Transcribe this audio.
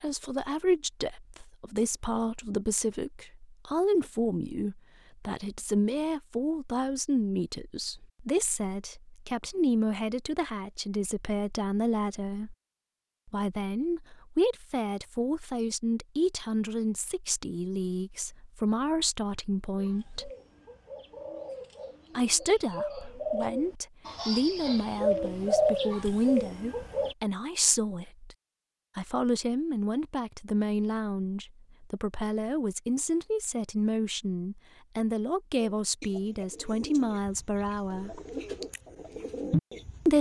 As for the average depth of this part of the Pacific, I'll inform you that it's a mere 4,000 meters. This said, Captain Nemo headed to the hatch and disappeared down the ladder. By then, we had fared 4,860 leagues from our starting point. I stood up, went, leaned on my elbows before the window, and I saw it. I followed him and went back to the main lounge. The propeller was instantly set in motion, and the log gave our speed as 20 miles per hour.